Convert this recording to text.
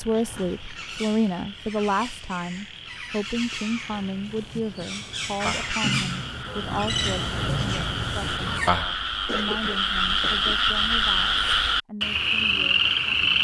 were asleep, Florina, for the last time, hoping King Charming would hear her, called upon him with all sorts of questions, reminding him of their former vows and their 2 years